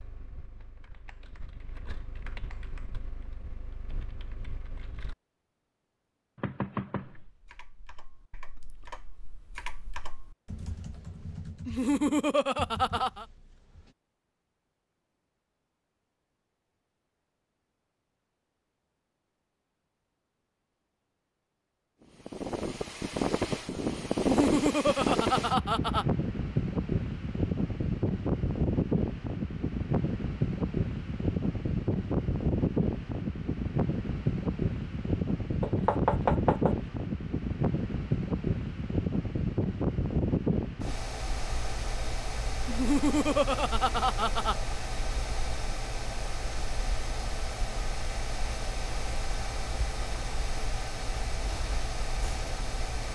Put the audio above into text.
(no speech)